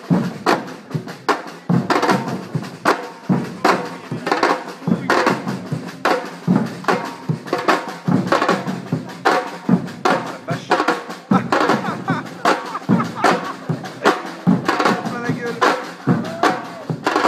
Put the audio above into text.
(no speech)